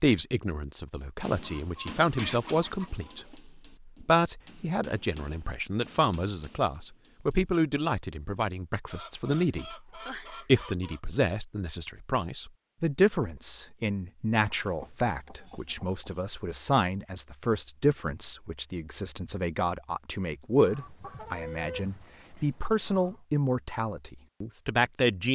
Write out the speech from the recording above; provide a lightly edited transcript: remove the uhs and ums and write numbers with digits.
Dave's ignorance of the locality in which he found himself was complete. But he had a general impression that farmers, as a class, were people who delighted in providing breakfasts for the needy, if the needy possessed the necessary price. The difference in natural fact, which most of us would assign as the first difference which the existence of a God ought to make, would, I imagine, be personal immortality. To back their